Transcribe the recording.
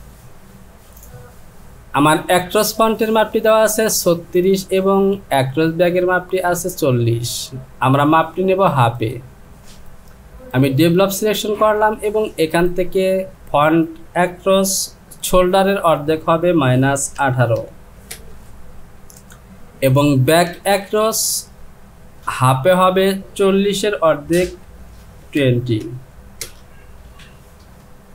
আমার অ্যাক্রস ফন্টের মাপটি দেওয়া আছে 36 এবং অ্যাক্রস ব্যাগের মাপটি আছে 40। আমরা মাপটি নেব হাফে। আমি ডেভেলপ সিলেকশন করলাম এবং এখান থেকে ফন্ট অ্যাক্রস শোল্ডারের অর্ধেক হবে -18 এবং ব্যাক অ্যাক্রস হাফে হবে 40-এর অর্ধেক 20।